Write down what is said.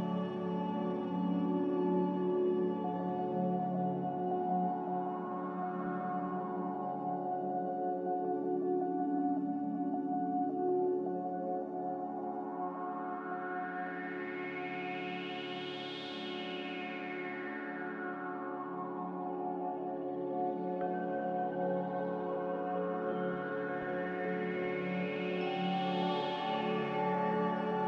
(no speech)